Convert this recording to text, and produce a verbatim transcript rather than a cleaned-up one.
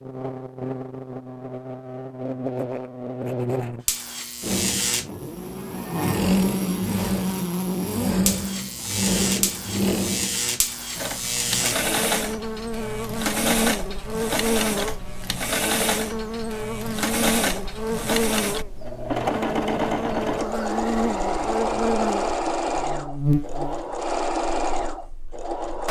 (no speech)